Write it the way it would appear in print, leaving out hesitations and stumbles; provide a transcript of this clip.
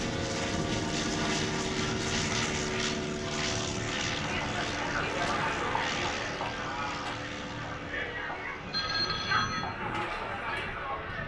(no speech)